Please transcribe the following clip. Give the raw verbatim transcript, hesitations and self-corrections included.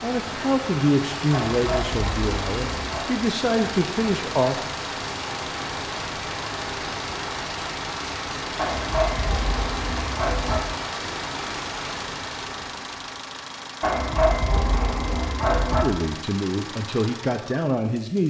Out of health of the extreme lightness of the hour, he decided to finish off to move until he got down on his knees.